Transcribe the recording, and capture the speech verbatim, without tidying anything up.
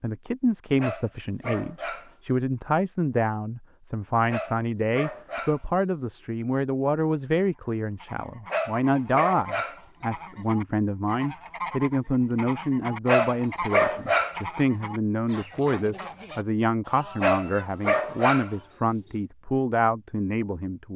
When the kittens came of sufficient age, she would entice them down, some fine sunny day, to a part of the stream where the water was very clear and shallow. "Why not die?" asked one friend of mine, hitting upon the notion as though by inspiration. The thing has been known before this as a young costermonger having one of his front teeth pulled out to enable him to